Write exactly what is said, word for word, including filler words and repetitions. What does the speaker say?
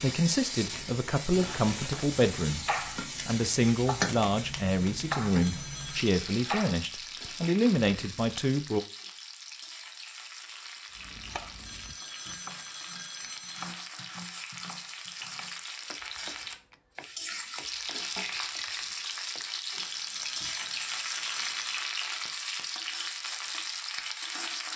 They consisted of a couple of comfortable bedrooms and a single, large, airy sitting room, cheerfully furnished and illuminated by two broad